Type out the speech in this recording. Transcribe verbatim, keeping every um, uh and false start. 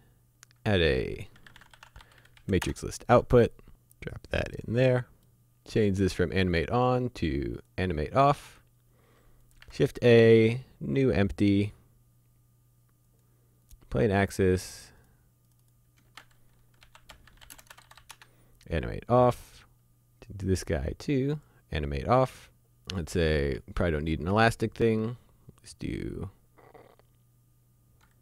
add a matrix list output, drop that in there, change this from animate on to animate off, shift A, new empty, plane axis, animate off, do this guy too, animate off. Let's say we probably don't need an elastic thing, let's do